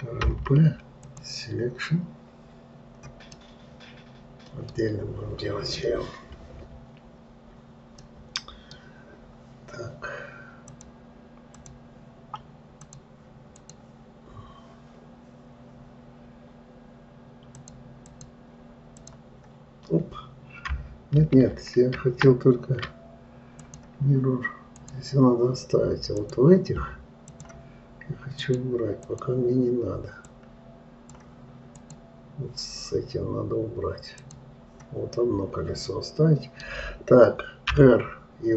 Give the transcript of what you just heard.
Selection. Отдельно будем делать ее. Так. Оп. Нет, я хотел только mirror. Здесь надо оставить. А вот в этих я хочу убрать, пока мне не надо. Вот с этим надо убрать. Вот одно колесо оставить. Так, R.